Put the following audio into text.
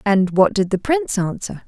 And what did the prince answer?